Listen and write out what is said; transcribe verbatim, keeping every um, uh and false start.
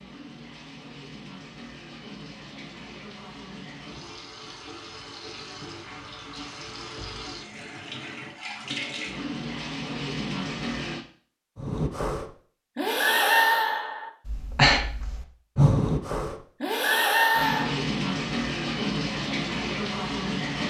(no speech)